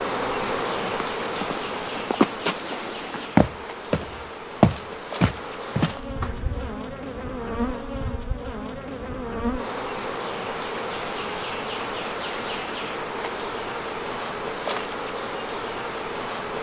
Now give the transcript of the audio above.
(no speech)